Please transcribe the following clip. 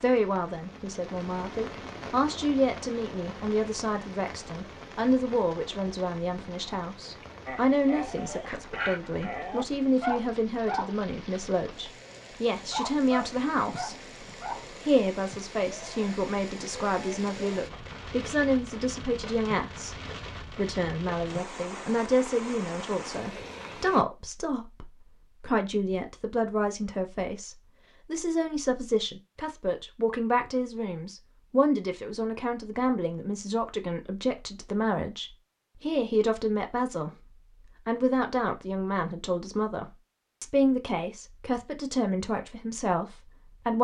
"Very well then," he said more mildly. "Ask Juliet to meet me on the other side of Rexton, under the wall which runs around the unfinished house." "I know nothing," said Cuthbert doggedly, "not even if you have inherited the money of Miss Loach." "Yes, she turned me out of the house." Here Basil's face assumed what may be described as an ugly look. "Because I know he's a dissipated young ass," returned Mallow roughly, "and I dare say you know it also." "Stop, stop!" cried Juliet, the blood rising to her face. "This is only supposition." Cuthbert, walking back to his rooms, wondered if it was on account of the gambling that Mrs. Octagon objected to the marriage. Here he had often met Basil, and without doubt the young man had told his mother. This being the case, Cuthbert determined to act for himself, and